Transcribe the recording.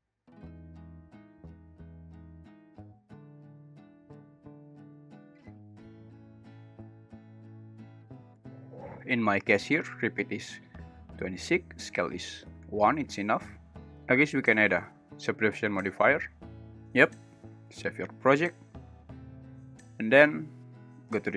In my case here, repeat is 26, scale is 1, it's enough. I guess we can add a subdivision modifier. Yep, save your project and then go to the